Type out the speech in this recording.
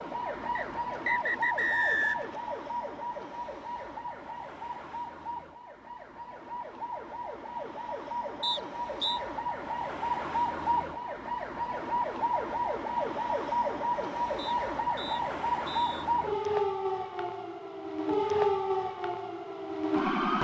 (no speech)